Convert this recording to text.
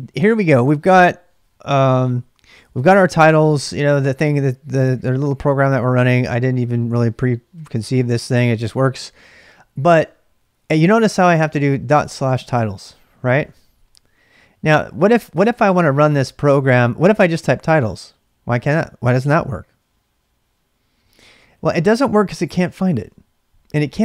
here we go. We've got our titles, you know, the thing that the little program that we're running. I didn't even really preconceive this thing. It just works. But you notice how I have to do /titles, right? Now, what if I want to run this program? What if I just type titles? Why doesn't that work? Well, it doesn't work because it can't find it. And it can't